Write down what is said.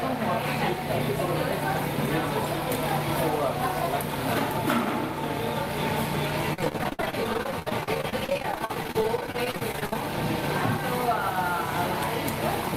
(no speech)